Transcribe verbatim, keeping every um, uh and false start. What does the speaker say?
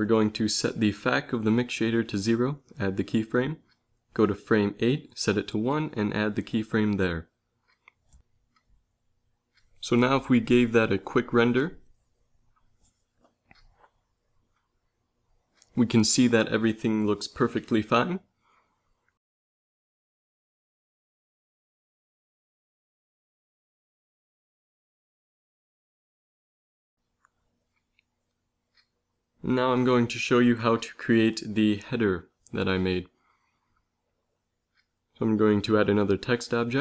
We're going to set the F A C of the mix shader to zero, add the keyframe, go to frame eight, set it to one, and add the keyframe there. So now if we gave that a quick render, we can see that everything looks perfectly fine. Now I'm going to show you how to create the header that I made. So I'm going to add another text object.